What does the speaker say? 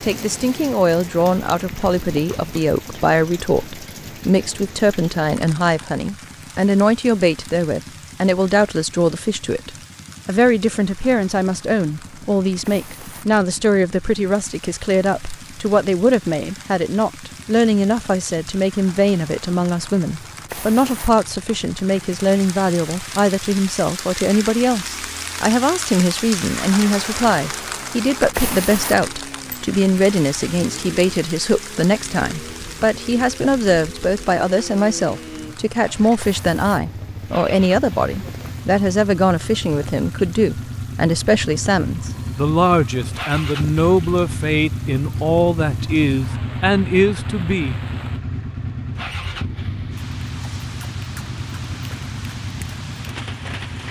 Take the stinking oil drawn out of polypody of the oak by a retort, mixed with turpentine and hive honey, and anoint your bait therewith, and it will doubtless draw the fish to it. A very different appearance, I must own, all these make. Now the story of the pretty rustic is cleared up, to what they would have made, had it not. Learning enough, I said, to make him vain of it among us women, but not of parts sufficient to make his learning valuable, either to himself or to anybody else. I have asked him his reason, and he has replied, he did but pick the best out, to be in readiness against he baited his hook the next time. But he has been observed, both by others and myself, to catch more fish than I, or any other body, that has ever gone a-fishing with him could do, and especially salmons. The largest and the nobler fate in all that is, and is to be.